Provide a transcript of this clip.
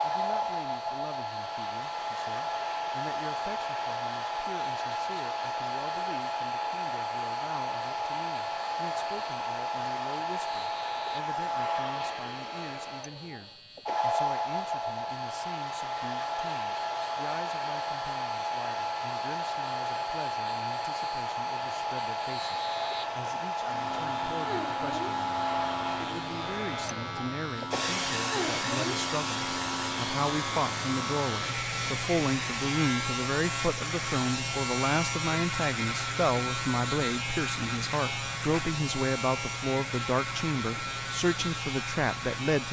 "I do not blame you for loving him, Keegan," she said, "and that your affection for him is pure and sincere I can well believe from the candour of your avowal of it to me." He had spoken all in a low whisper, evidently fearing spying ears even here, and so I answered him in the same subdued tones. The eyes of my companions lighted, and grim smiles of pleasure and anticipation overspread their faces, as each eye turned toward me questioningly. It would be wearisome to narrate the details of that bloody struggle, of how we fought from the doorway, the full length of the room, to the very foot of the throne before the last of my antagonists fell with my blade piercing his heart, groping his way about the floor of the dark chamber, searching for the trap that led to